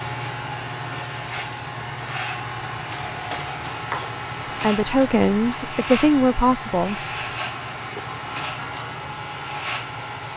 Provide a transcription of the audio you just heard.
And the tokens, if the thing were possible.